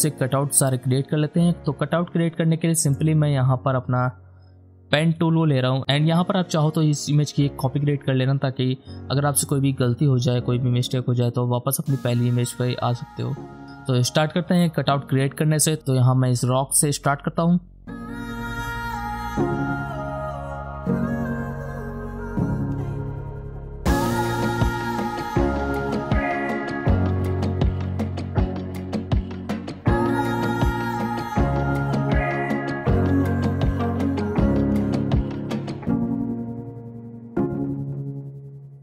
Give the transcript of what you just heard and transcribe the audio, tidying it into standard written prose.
से कटआउट सारे क्रिएट कर लेते हैं। तो कटआउट क्रिएट करने के लिए सिंपली मैं यहाँ पर अपना पेन टूल को ले रहा हूँ एंड यहाँ पर आप चाहो तो इस इमेज की एक कॉपी क्रिएट कर लेना, ताकि अगर आपसे कोई भी गलती हो जाए, कोई भी मिस्टेक हो जाए तो वापस अपनी पहली इमेज पर आ सकते हो। तो स्टार्ट करते हैं कटआउट क्रिएट करने से। तो यहाँ मैं इस रॉक से स्टार्ट करता हूँ।